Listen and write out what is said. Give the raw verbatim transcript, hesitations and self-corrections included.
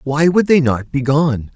Why would they not be gone?